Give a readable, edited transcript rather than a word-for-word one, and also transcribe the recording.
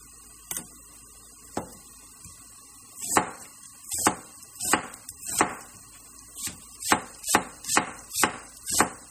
(no speech)